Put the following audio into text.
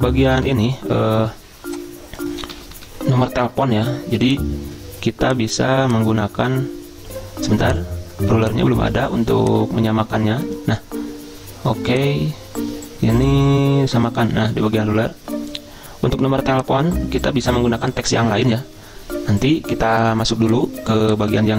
bagian ini nomor telepon ya. Jadi kita bisa menggunakan, sebentar, rulernya belum ada untuk menyamakannya. Nah, oke, ini samakan. Nah, di bagian ruler untuk nomor telepon kita bisa menggunakan teks yang lain ya. Nanti kita masuk dulu ke bagian yang